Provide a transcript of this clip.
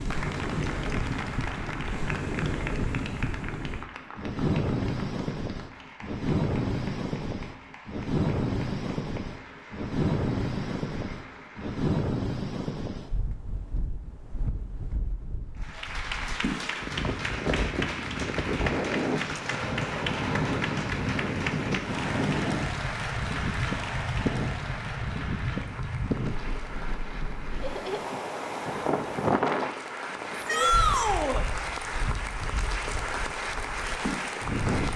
(no speech)